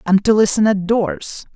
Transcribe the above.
and to listen at doors.